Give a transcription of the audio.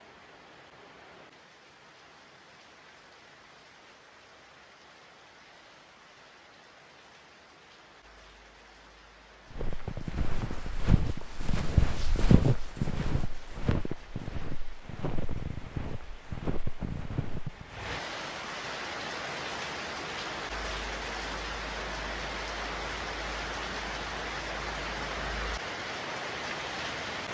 (no speech)